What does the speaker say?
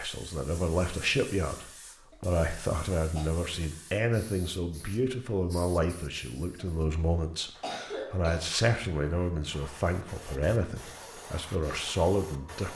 axles that never left a shipyard. But I thought I'd never seen anything so beautiful in my life as she looked in those moments, and I had certainly never been so thankful for anything as for her solid and